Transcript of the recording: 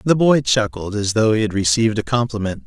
The boy chuckled as though he had received a compliment.